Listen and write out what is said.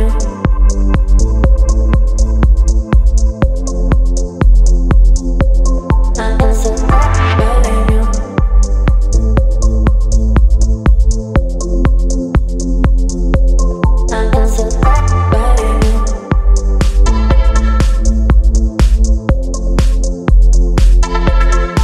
(no speech)